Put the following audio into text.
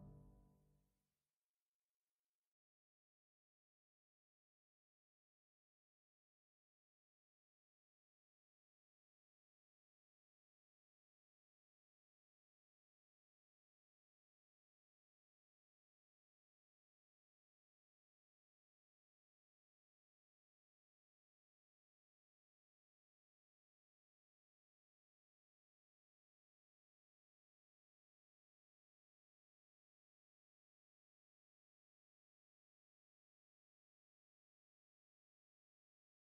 (no speech)